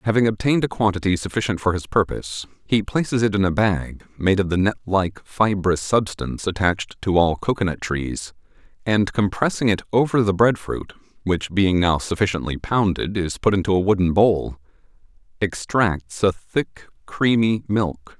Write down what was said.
Having obtained a quantity sufficient for his purpose, he places it in a bag made of the net-like fibrous substance attached to all coconut trees, and compressing it over the breadfruit, which being now sufficiently pounded is put into a wooden bowl, extracts a thick, creamy milk,